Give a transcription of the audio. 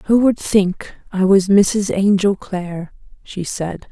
"Who would think I was Mrs. Angel Clare?" she said.